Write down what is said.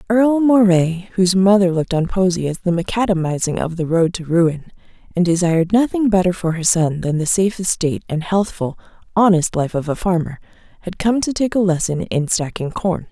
Earl Moray, whose mother looked on Posey as the macadamizing of the road to ruin, and desired nothing better for her son than the safe estate and healthful, honest life of a farmer, had come to take a lesson in stacking corn.